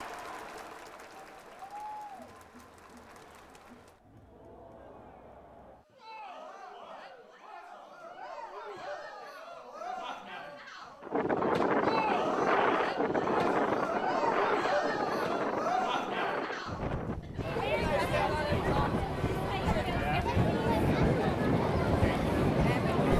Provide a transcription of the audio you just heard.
(no speech)